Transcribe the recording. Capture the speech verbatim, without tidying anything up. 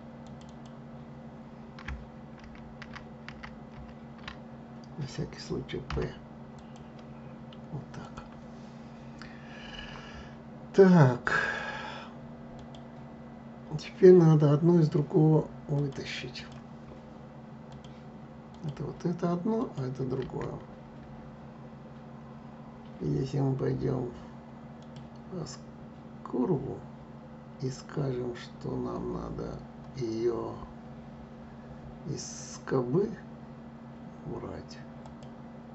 На всякий случай P. Вот так. Так. Теперь надо одно из другого вытащить. Это вот это одно, а это другое. Если мы пойдем в курву и скажем, что нам надо ее из скобы убрать,